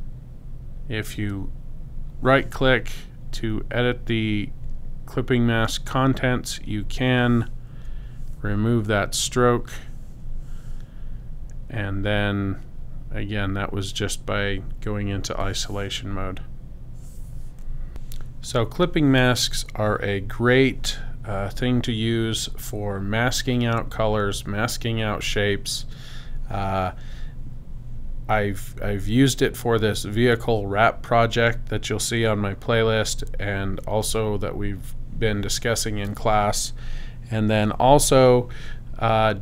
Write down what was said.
If you right-click to edit the clipping mask contents, you can remove that stroke, and then again, that was just by going into isolation mode. So clipping masks are a great thing to use for masking out colors, masking out shapes. I've used it for this vehicle wrap project that you'll see on my playlist, and also that we've been discussing in class. And then also